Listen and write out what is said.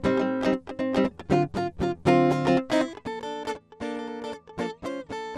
(no speech)